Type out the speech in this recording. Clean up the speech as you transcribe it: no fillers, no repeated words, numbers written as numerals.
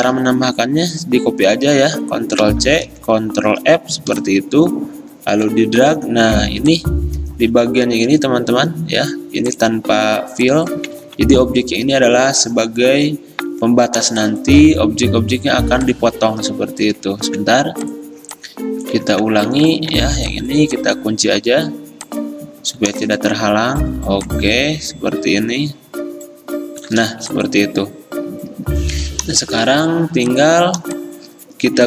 Cara menambahkannya di copy aja ya, Ctrl C, Ctrl F seperti itu, lalu di drag. Nah ini di bagian yang ini teman-teman ya, ini tanpa fill, jadi objeknya ini adalah sebagai pembatas, nanti objek-objeknya akan dipotong seperti itu. Sebentar, kita ulangi ya, yang ini kita kunci aja supaya tidak terhalang. Oke, seperti ini. Nah seperti itu. Nah sekarang tinggal kita